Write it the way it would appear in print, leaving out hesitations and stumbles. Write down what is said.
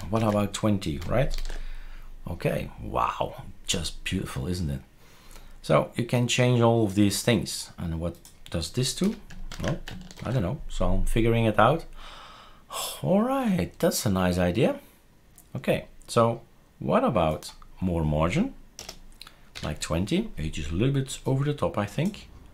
What about 20, right? Okay, wow, just beautiful, isn't it? So you can change all of these things. And what does this do? Well, I don't know, so I'm figuring it out. All right, that's a nice idea. Okay, so what about more margin? Like 20, it's just a little bit over the top, I think.